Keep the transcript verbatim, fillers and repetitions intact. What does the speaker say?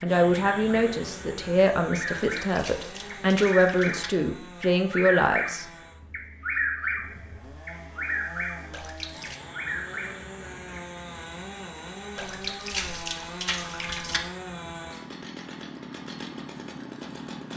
And I would have you notice that here are Mister Fitzherbert and your reverence too, fleeing for your lives.